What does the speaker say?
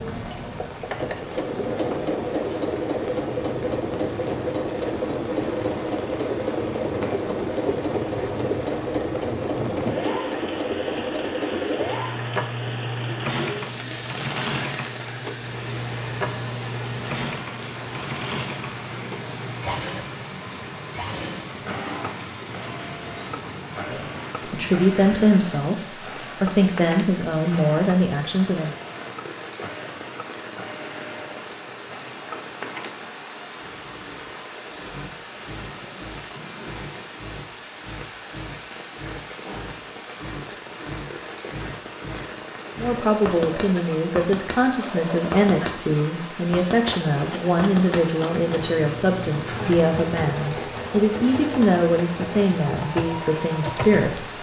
Attribute them to himself, or think them his own more than the actions of others. More probable opinion is that this consciousness is annexed to, and the affection of, one individual immaterial substance, via the man. It is easy to know what is the same man, the same spirit,